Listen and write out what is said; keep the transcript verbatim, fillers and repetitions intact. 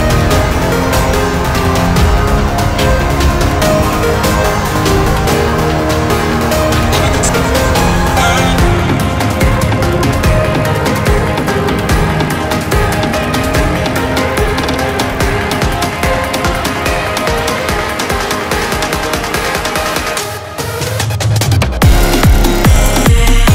(no speech)